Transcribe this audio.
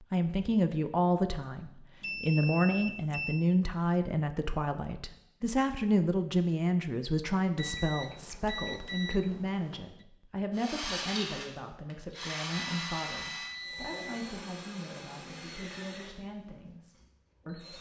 I am thinking of you all the time, in the morning and at the noontide and at the twilight. This afternoon little Jimmy Andrews was trying to spell speckled and couldn't manage it. I have never told anybody about them except Granny and Father. But I would like to have you know about them because you understand things.